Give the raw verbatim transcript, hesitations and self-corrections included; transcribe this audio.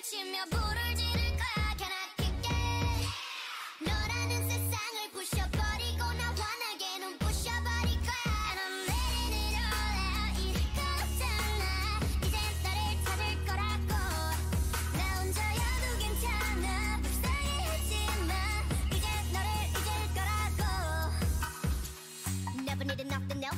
치며 불을 지를 거야. Can I kick it? 너라는 세상을 부셔버리고 나 환하게 눈 부셔버릴 거야. And I'm letting it all out. 이럴 거잖아. 이젠 너를 찾을 거라고. 나 혼자여도 괜찮아. 불쌍해 하지마. 이제 너를 잊을 거라고. Never needed nothing else.